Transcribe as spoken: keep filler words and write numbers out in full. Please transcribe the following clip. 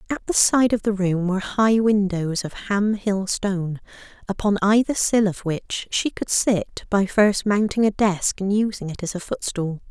At the side of the room were high windows of Ham Hill stone, upon either sill of which she could sit by first mounting a desk and using it as a footstool.